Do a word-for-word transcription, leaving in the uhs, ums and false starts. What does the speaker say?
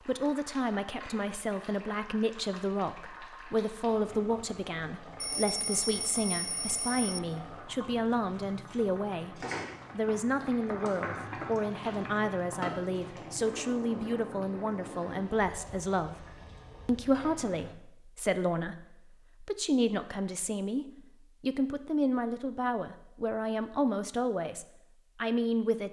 But all the time I kept myself in a black niche of the rock, where the fall of the water began, lest the sweet singer, espying me, should be alarmed and flee away. There is nothing in the world, or in heaven either, as I believe, so truly beautiful and wonderful and blessed as love. Thank you heartily, said Lorna, but you need not come to see me. You can put them in my little bower, where I am almost always. I mean with a